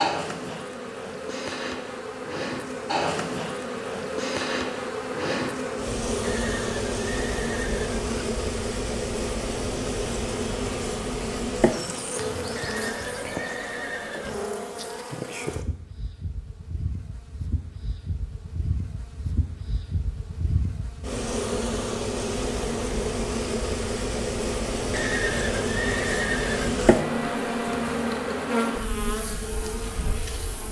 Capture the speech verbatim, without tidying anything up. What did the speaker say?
(no speech)